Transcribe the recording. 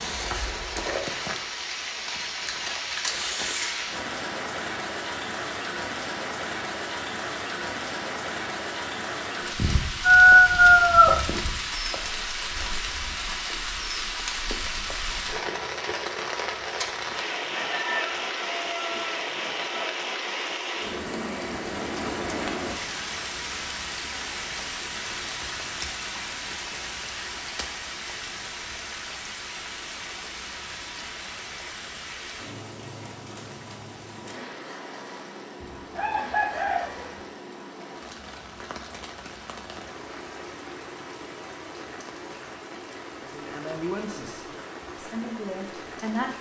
amanuensis. Semiglute